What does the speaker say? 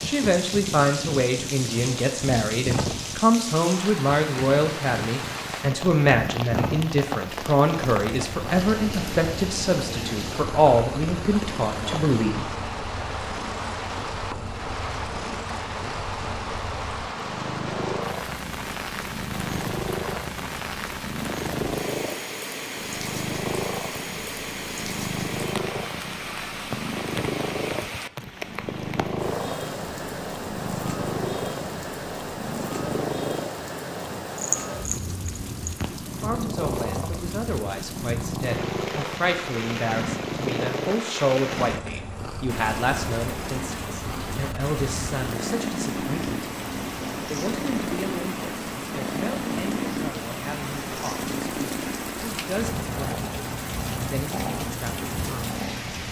She eventually finds her way to India and gets married, and comes home to admire the Royal Academy and to imagine that an indifferent prawn curry is forever an effective substitute for all that we have been taught to believe. Armzo went, but was otherwise quite steady, and frightfully embarrassing to me that whole shoal of whitening you had last known at Prince's. Their eldest son was such a disappointment to me. They wanted him to be a linguist, and felt angry trouble on having him taught to speak. Who does this language? Then he became trapped with time.